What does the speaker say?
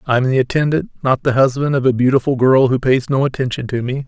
I'm the attendant, not the husband of a beautiful girl who pays no attention to me.